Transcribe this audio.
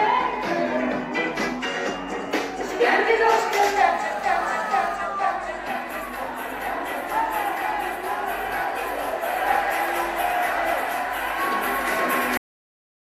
(no speech)